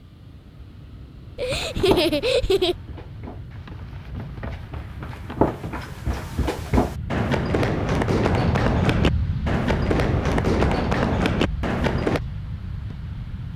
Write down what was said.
(no speech)